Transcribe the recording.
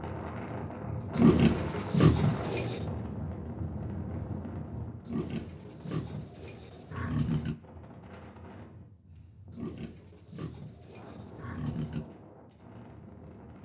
(no speech)